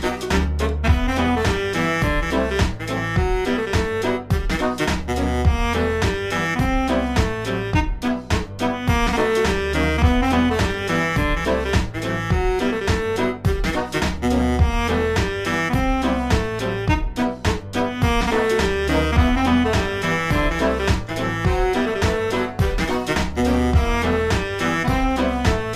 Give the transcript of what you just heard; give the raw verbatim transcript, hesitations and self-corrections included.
(no speech)